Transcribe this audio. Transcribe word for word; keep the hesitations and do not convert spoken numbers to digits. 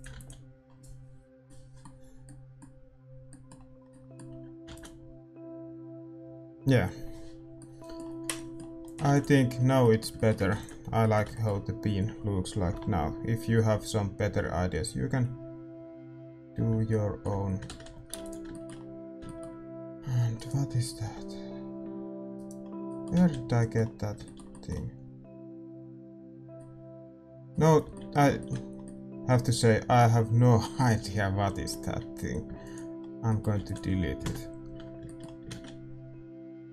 Yeah, I think now it's better. I like how the bean looks like now. If you have some better ideas, you can do your own. And what is that? Where did I get that thing? No, I have to say I have no idea what is that thing. I'm going to delete it.